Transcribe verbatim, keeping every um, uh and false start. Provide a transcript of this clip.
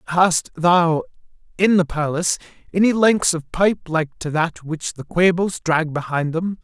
Hast thou, in the palace, any lengths of pipe like to that which the Quabos drag behind them?